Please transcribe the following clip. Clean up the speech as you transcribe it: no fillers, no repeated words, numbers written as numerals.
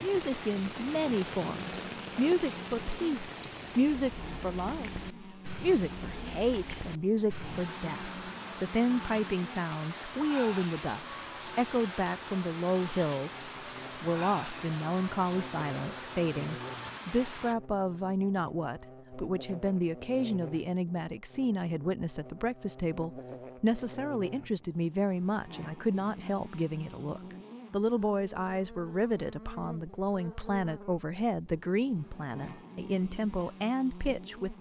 Music in many forms. Music for peace, music for love, music for hate, and music for death. The thin piping sounds squealed in the dusk, echoed back from the low hills, were lost in melancholy silence, fading. This scrap of I knew not what, but which had been the occasion of the enigmatic scene I had witnessed at the breakfast table, necessarily interested me very much, and I could not help giving it a look. The little boy's eyes were riveted upon the glowing planet overhead, the green planet, in tempo and pitch with